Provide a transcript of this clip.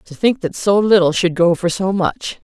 To think that so little should go for so much.